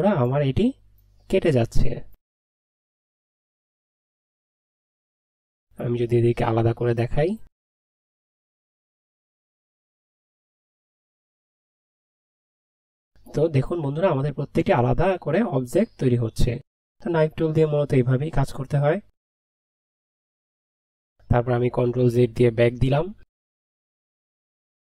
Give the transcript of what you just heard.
আমার এটি কেটে যাচ্ছে। আমি যদি এদিকে আলাদা করে দেখাই, তো দেখুন বন্ধুরা আমাদের প্রত্যেকটি আলাদা করে অবজেক্ট তৈরি হচ্ছে। তো নাইফ টুল দিয়ে মূলত এইভাবেই কাজ করতে হয়। তারপর আমি কন্ট্রোল জেড দিয়ে ব্যাক দিলাম।